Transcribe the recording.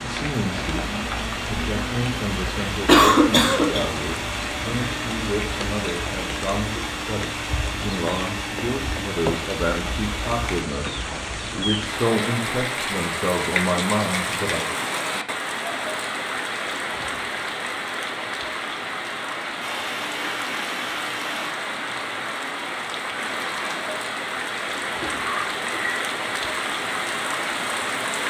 Seeing projecting from the central value, with another strong others have antique awkwardness, which so impress themselves on my mind that